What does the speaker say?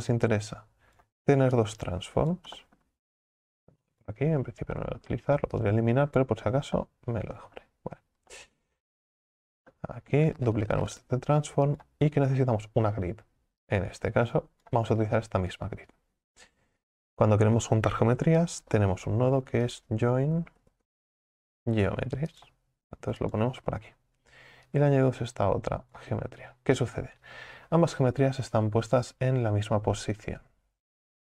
Nos interesa tener dos transforms. Aquí en principio no lo voy a utilizar, lo podría eliminar, pero por si acaso me lo dejaré. Bueno. Aquí duplicamos este transform y que necesitamos una grid. En este caso vamos a utilizar esta misma grid. Cuando queremos juntar geometrías tenemos un nodo que es join geometries. Entonces lo ponemos por aquí. Y le añadimos esta otra geometría. ¿Qué sucede? Ambas geometrías están puestas en la misma posición.